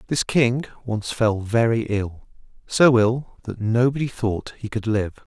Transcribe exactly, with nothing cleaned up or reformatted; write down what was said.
This king once fell very ill, so ill that nobody thought he could live.